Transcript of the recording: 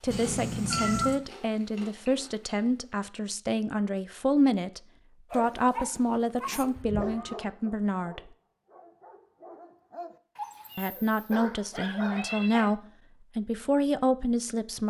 To this I consented, and in the first attempt, after staying under a full minute, brought up a small leather trunk belonging to Captain Bernard. I had not noticed in him until now, and before he opened his lips